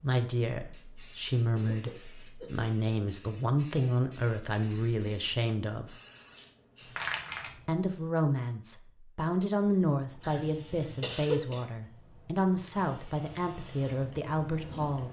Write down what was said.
"My dear," she murmured, "my name is the one thing on earth I'm really ashamed of." End of romance, bounded on the north by the abyss of Bayswater, and on the south by the amphitheatre of the Albert Hall.